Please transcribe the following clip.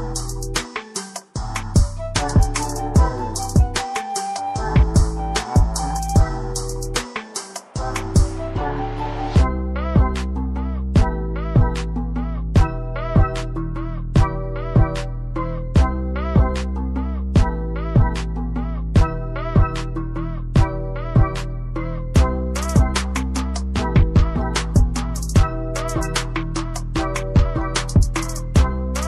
(no speech)